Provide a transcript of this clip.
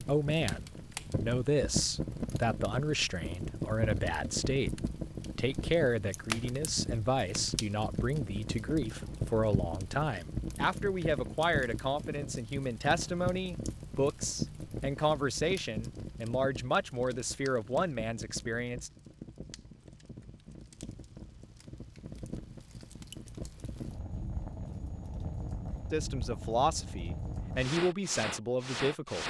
Oh man, know this, that the unrestrained are in a bad state. Take care that greediness and vice do not bring thee to grief for a long time. After we have acquired a confidence in human testimony, books, and conversation, enlarge much more the sphere of one man's experience. Systems of philosophy, and he will be sensible of the difficulty.